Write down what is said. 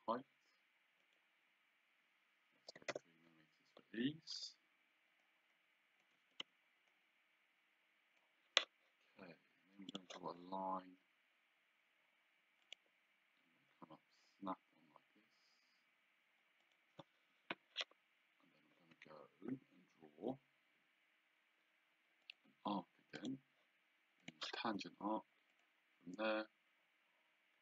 height. Let's go 3 millimeters for ease. Okay, then we're going to draw a line. And come up, snap on like this. And then I'm going to go and draw an arc again. Tangent arc from there